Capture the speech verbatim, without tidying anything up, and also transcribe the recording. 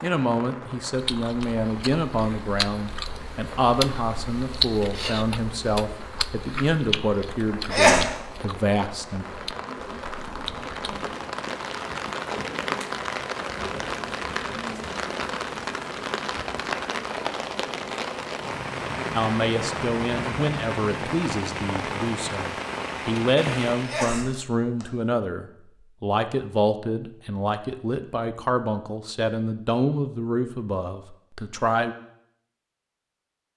In a moment he set the young man again upon the ground, and Aben Hassan the fool found himself at the end of what appeared to be a vast and Thou mayest go in whenever it pleases thee to do so. He led him from this room to another, like it vaulted and like it lit by a carbuncle set in the dome of the roof above, to try